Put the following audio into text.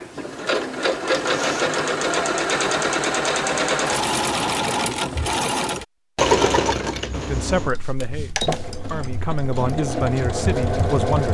Separate from the Hague, army coming upon Izmir city was wonderful.